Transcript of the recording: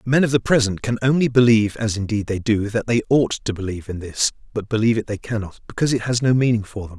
Men of the present can only believe, as indeed they do, that they ought to believe in this, but believe it they cannot, because it has no meaning for them.